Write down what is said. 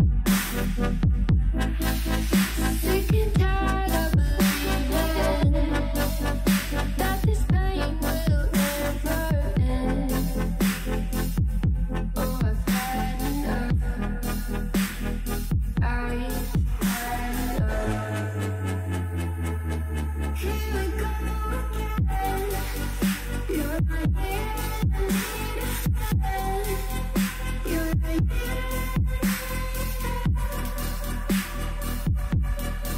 (no speech)